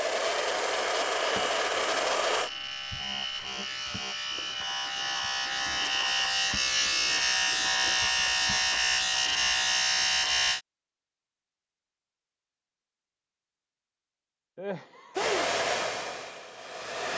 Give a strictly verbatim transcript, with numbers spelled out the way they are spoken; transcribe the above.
(no speech)